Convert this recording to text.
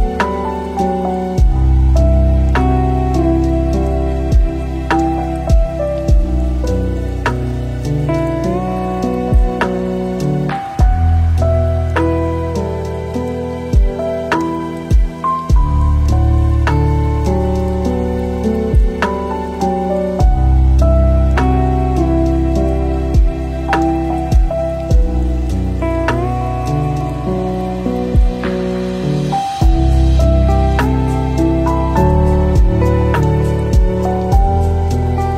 (no speech)